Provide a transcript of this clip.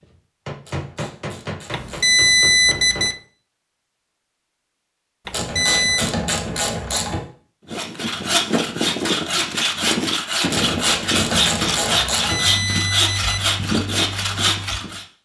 (no speech)